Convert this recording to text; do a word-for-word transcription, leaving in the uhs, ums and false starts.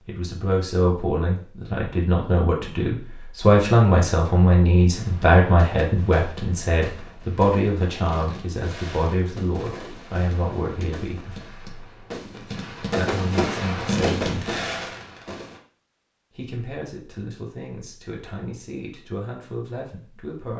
It was a blow so appalling that I did not know what to do, so I flung myself on my knees and bowed my head and wept and said, "The body of a child is as the body of the Lord. I am not worthy of eating it." That moment seemed to save me. He compares it to little things, to a tiny seed, to a handful of leaven, to a pearl.